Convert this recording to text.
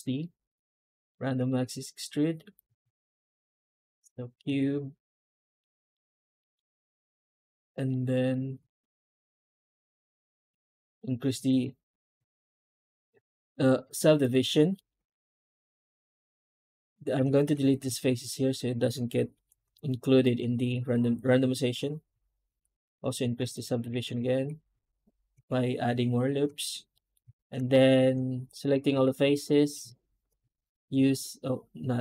C. Random axis extrude. So cube. And then increase the cell division. I'm going to delete these faces here so it doesn't get included in the randomization. Also increase the subdivision again by adding more loops. And then selecting all the faces. Use,